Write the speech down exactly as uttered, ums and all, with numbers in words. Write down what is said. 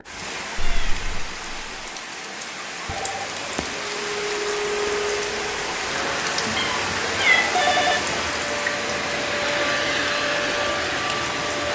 (no speech)